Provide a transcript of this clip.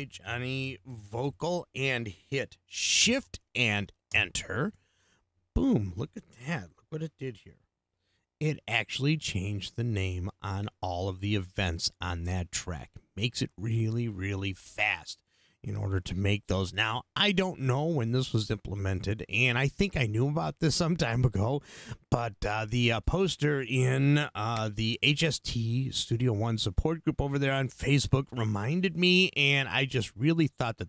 Johnny vocal and hit shift and enter. Boom, look at that. Look what it did here. It actually changed the name on all of the events on that track. Makes it really, really fast in order to make those. Now, I don't know when this was implemented, and I think I knew about this some time ago, but the poster in the HST Studio One support group over there on Facebook reminded me, and I just really thought that